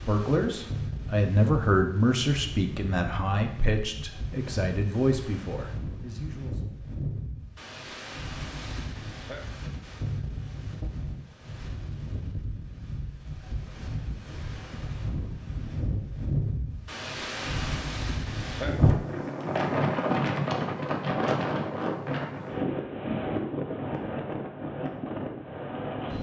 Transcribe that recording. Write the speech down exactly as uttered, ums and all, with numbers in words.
Burglars? I had never heard Mercer speak in that high-pitched, excited voice before. His usual...